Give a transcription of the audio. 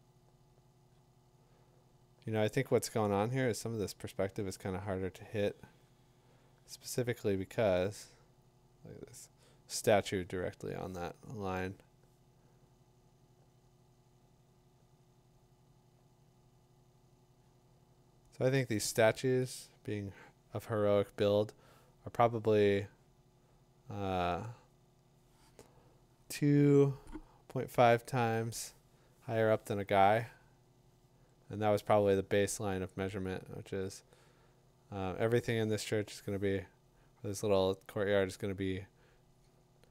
You know, I think what's going on here is some of this perspective is kind of harder to hit, specifically because look at this statue directly on that line. So I think these statues, being of heroic build, are probably 2.5 times higher up than a guy. And that was probably the baseline of measurement, which is everything in this church is going to be, this little courtyard is going to be